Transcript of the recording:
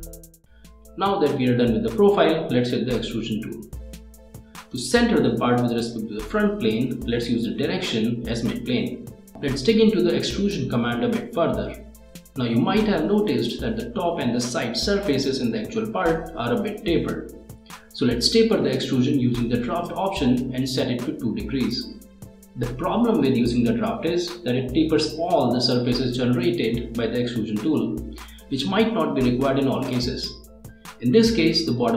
Now that we are done with the profile, let's hit the extrusion tool. To center the part with respect to the front plane, let's use the direction as midplane. Let's dig into the extrusion command a bit further. Now you might have noticed that the top and the side surfaces in the actual part are a bit tapered. So let's taper the extrusion using the draft option and set it to 2 degrees. The problem with using the draft is that it tapers all the surfaces generated by the extrusion tool, which might not be required in all cases. In this case, the bottom